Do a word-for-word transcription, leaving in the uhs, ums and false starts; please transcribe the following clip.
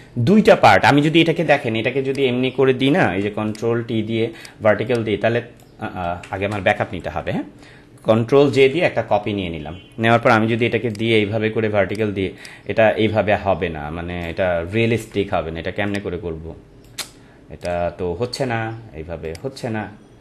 দুইটা পার্ট আমি যদি এটাকে দেখেন এটাকে যদি এমনি করে দিই না এই যে কন্ট্রোল টি দিয়ে ভার্টিক্যাল দিই তাহলে আগে আমার ব্যাকআপ নিতে হবে হ্যাঁ কন্ট্রোল জে দিয়ে একটা কপি নিয়ে নিলাম নেওয়ার পর আমি যদি এটাকে দিয়ে এইভাবে করে ভার্টিক্যাল দিয়ে এটা এইভাবে হবে না মানে এটা রিয়েলিস্টিক হবে না এটা কেমনে করে করব এটা তো হচ্ছে না এইভাবে হচ্ছে না